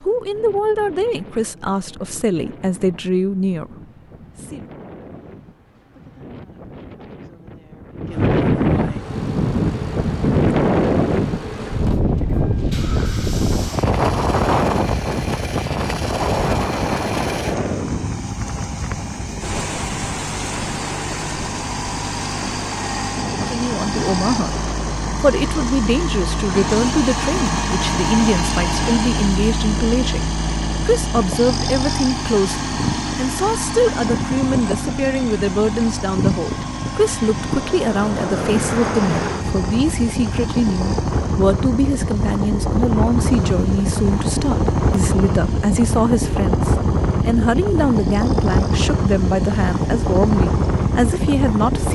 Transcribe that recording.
"Who in the world are they?" Chris asked of Silly as they drew near. Silly. For it would be dangerous to return to the train, which the Indians might still be engaged in pillaging. Chris observed everything closely and saw still other crewmen disappearing with their burdens down the hold. Chris looked quickly around at the faces of the men, for these he secretly knew were to be his companions on a long sea journey soon to start. He lit up as he saw his friends, and hurrying down the gangplank shook them by the hand as warmly as if he had not seen